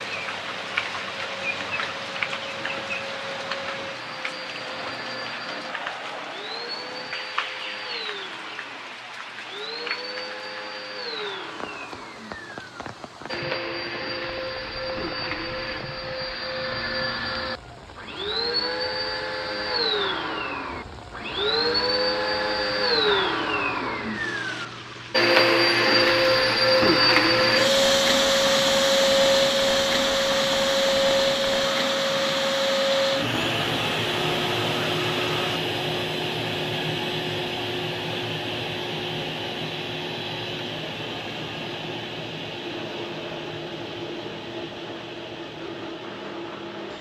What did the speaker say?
(no speech)